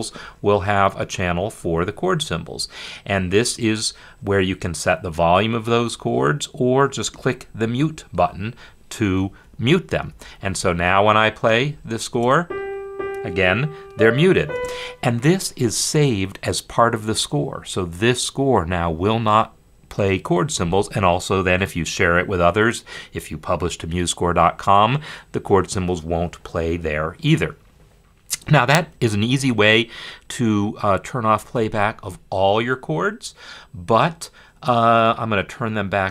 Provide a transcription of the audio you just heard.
will have a channel for the chord symbols, and this is where you can set the volume of those chords or just click the mute button to mute them. And so now when I play the score, again, they're muted. And this is saved as part of the score. So this score now will not play chord symbols, and also then if you share it with others, if you publish to MuseScore.com, the chord symbols won't play there either. Now that is an easy way to turn off playback of all your chords, but I'm going to turn them back